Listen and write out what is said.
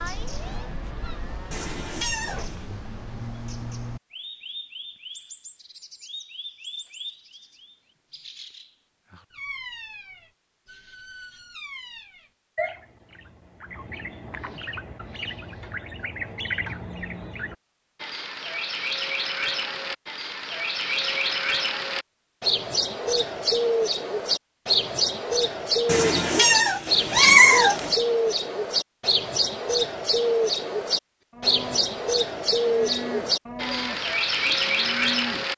(no speech)